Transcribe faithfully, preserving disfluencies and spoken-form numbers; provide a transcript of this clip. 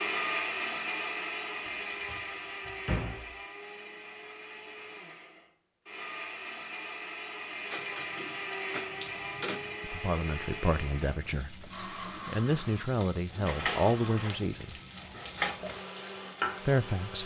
Parliamentary party in Devonshire, and this neutrality held all the winter season. Fairfax